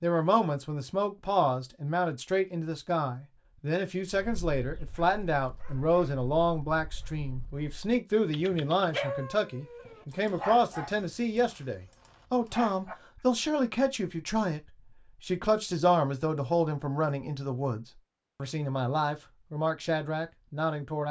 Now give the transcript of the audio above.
There were moments when the smoke paused and mounted straight into the sky. Then a few seconds later it flattened out and rose in a long black stream. "We've sneaked through the Union lines from Kentucky and came across the Tennessee yesterday." "Oh, Tom, they'll surely catch you if you try it." She clutched his arm as though to hold him from running into the woods. "Never seen in my life," remarked Shadrack, nodding toward